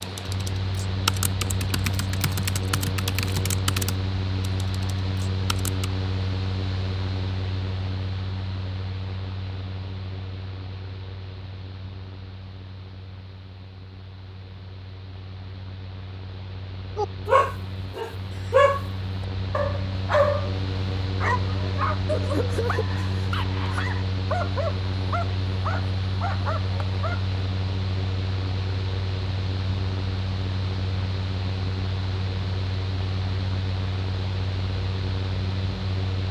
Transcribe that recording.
(no speech)